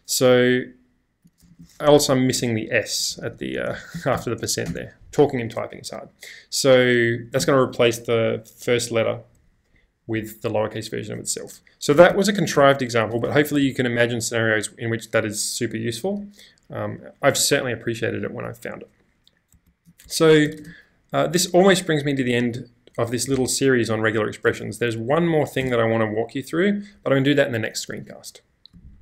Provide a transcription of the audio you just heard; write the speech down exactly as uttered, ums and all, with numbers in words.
So also I'm missing the S at the uh, after the percent there. Talking and typing is hard. So that's going to replace the first letter with the lowercase version of itself. So that was a contrived example, but hopefully you can imagine scenarios in which that is super useful. Um, I've certainly appreciated it when I found it. So uh, this almost brings me to the end of this little series on regular expressions. There's one more thing that I want to walk you through, but I'm going to do that in the next screencast.